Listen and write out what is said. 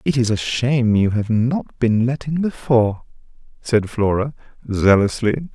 "It is a shame you have not been let in before," said Flora, zealously.